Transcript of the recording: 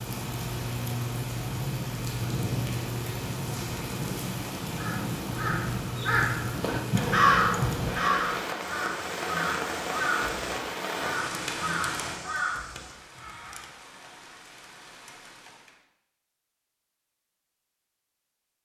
(no speech)